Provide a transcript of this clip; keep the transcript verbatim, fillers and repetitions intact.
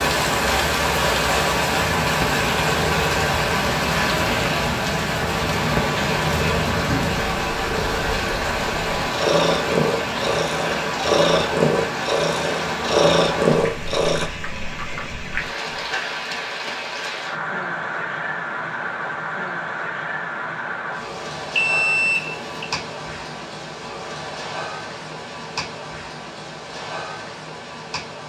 (no speech)